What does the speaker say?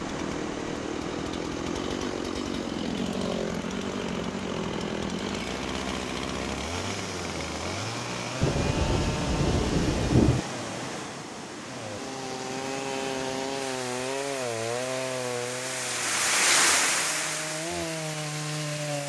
(no speech)